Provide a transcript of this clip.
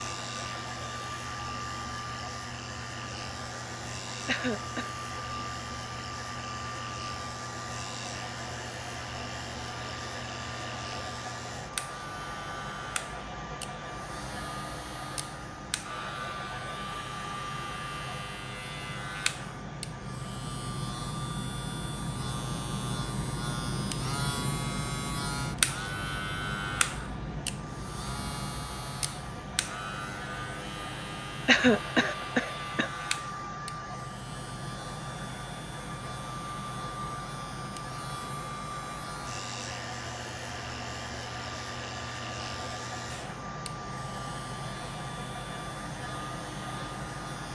(no speech)